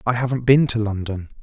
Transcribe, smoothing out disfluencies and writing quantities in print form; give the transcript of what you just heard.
I haven't been to London.